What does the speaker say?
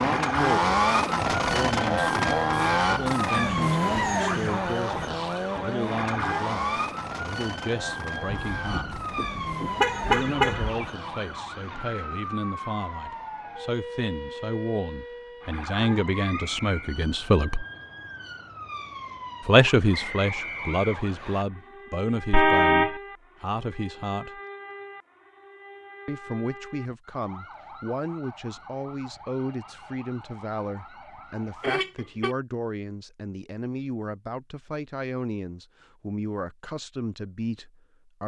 Jest of a breaking heart. You remember her altered face, so pale even in the firelight, so thin, so worn, and his anger began to smoke against Philip. Flesh of his flesh, blood of his blood, bone of his bone, heart of his heart. From which we have come, one which has always owed its freedom to valor, and the fact that you are Dorians, and the enemy you are about to fight Ionians, whom you are accustomed to beat,